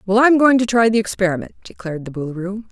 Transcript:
"Well, I'm going to try the experiment," declared the Boolooroo.